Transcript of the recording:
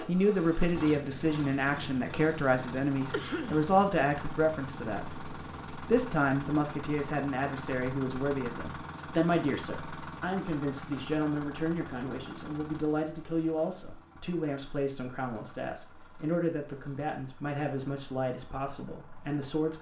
He knew the rapidity of decision and action that characterized his enemies, and resolved to act with reference to that. This time, the musketeers had an adversary who was worthy of them. Then, my dear sir, I am convinced these gentlemen return your kind wishes, and will be delighted to kill you also. 2 lamps placed on Cromwell's desk, in order that the combatants might have as much light as possible, and the swords